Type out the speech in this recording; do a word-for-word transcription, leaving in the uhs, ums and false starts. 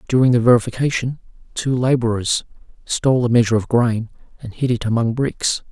During the verification, two labourers stole a measure of grain and hid it among bricks.